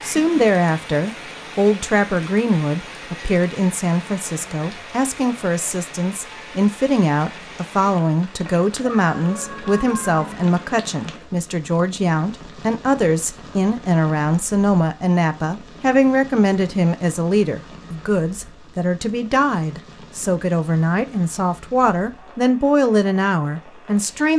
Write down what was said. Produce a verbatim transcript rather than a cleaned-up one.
Soon thereafter, Old Trapper Greenwood appeared in San Francisco asking for assistance in fitting out a following to go to the mountains with himself and McCutcheon, Mister George Yount, and others in and around Sonoma and Napa, having recommended him as a leader of goods that are to be dyed. Soak it overnight in soft water, then boil it an hour, and strain